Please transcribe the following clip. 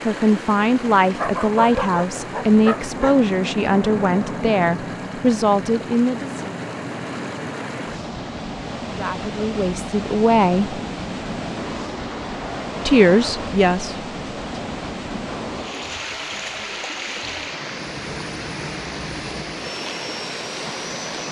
her confined life at the lighthouse and the exposure she underwent there resulted in the disease rapidly wasted away. Tears, yes.